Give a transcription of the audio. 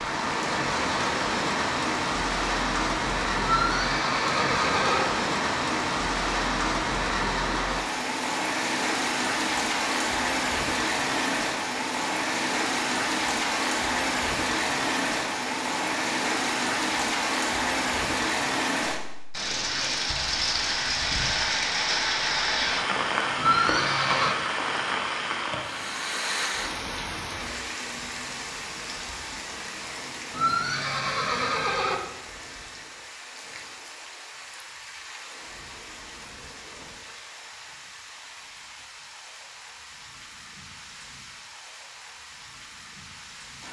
(no speech)